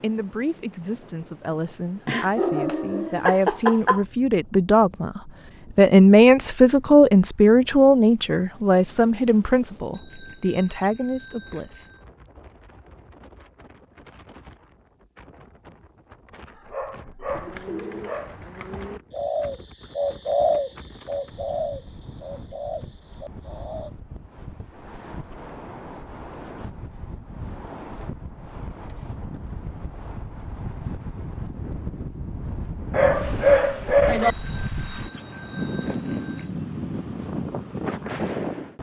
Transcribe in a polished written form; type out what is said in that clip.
In the brief existence of Ellison, I fancy that I have seen refuted the dogma that in man's physical and spiritual nature lies some hidden principle, the antagonist of bliss.